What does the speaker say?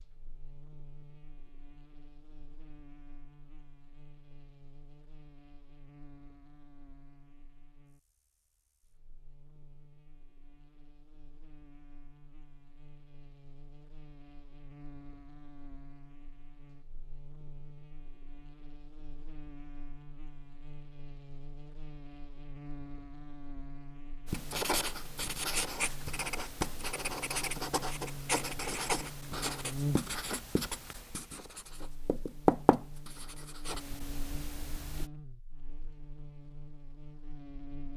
(no speech)